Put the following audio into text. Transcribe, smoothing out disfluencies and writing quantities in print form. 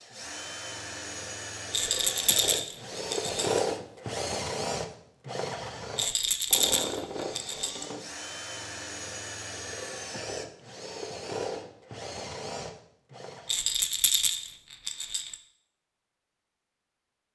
(no speech)